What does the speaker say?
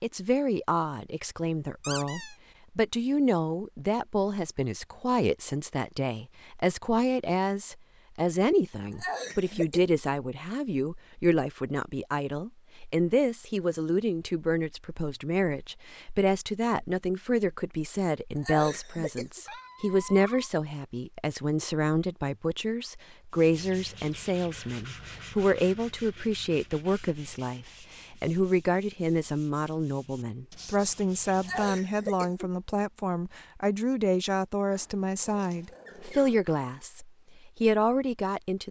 "It's very odd," exclaimed the Earl, "but do you know that bull has been as quiet since that day, as quiet as anything. But if you did as I would have you, your life would not be idle." In this he was alluding to Bernard's proposed marriage, but as to that nothing further could be said in Belle's presence. He was never so happy as when surrounded by butchers, graziers, and salesmen, who were able to appreciate the work of his life, and who regarded him as a model nobleman. Thrusting Sab Thun headlong from the platform, I drew Dejah Thoris to my side. "Fill your glass." He had already got into